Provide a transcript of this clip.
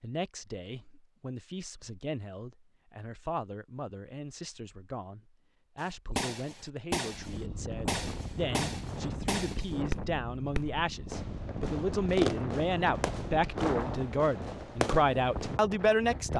The next day, when the feast was again held, and her father, mother, and sisters were gone, Ashputtel went to the hazel tree and said, Then she threw the peas down among the ashes. But the little maiden ran out the back door into the garden and cried out, I'll do better next time.